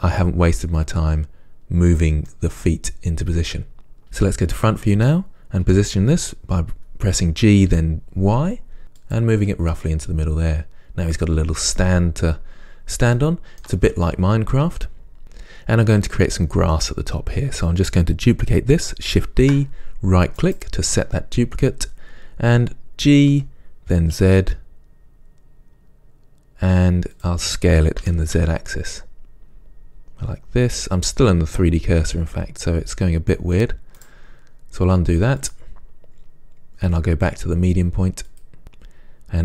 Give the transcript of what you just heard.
I haven't wasted my time moving the feet into position. So let's go to front view now and position this by pressing G then Y and moving it roughly into the middle there. Now he's got a little stand to stand on. It's a bit like Minecraft. And I'm going to create some grass at the top here. So I'm just going to duplicate this, Shift D, right click to set that duplicate, and G, then Z, and I'll scale it in the Z axis. Like this. I'm still in the 3D cursor in fact, so it's going a bit weird. So I'll undo that, and I'll go back to the medium point